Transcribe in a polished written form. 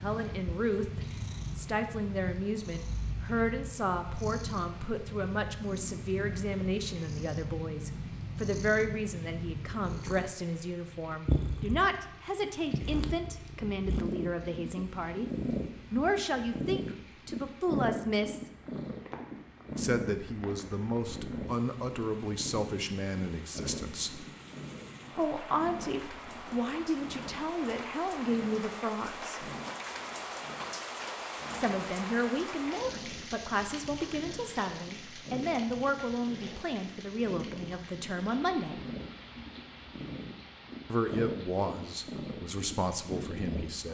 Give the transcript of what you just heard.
Helen and Ruth, stifling their amusement, heard and saw poor Tom put through a much more severe examination than the other boys, for the very reason that he had come dressed in his uniform. "Do not hesitate, infant," commanded the leader of the hazing party. "Nor shall you think to befool us, miss." He said that he was the most unutterably selfish man in existence. "Oh, Auntie, why didn't you tell me that Helen gave me the frocks?" "Some have been here a week and more, but classes won't begin until Saturday, and then the work will only be planned for the real opening of the term on Monday." Whoever it was responsible for him, he said.